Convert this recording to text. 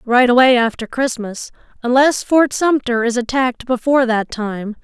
right away after Christmas, unless Fort Sumter is attacked before that time.